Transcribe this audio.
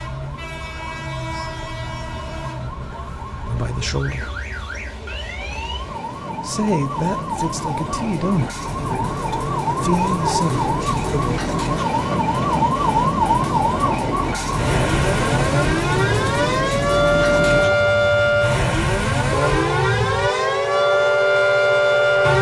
By the shoulder. Say, that fits like a T, don't it? Feeling the same.